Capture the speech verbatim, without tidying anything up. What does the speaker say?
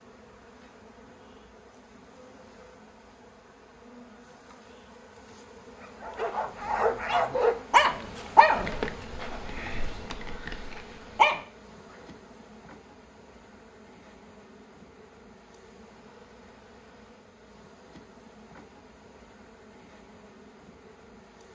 (no speech)